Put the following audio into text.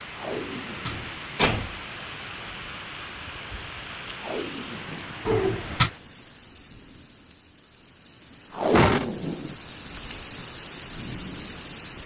(no speech)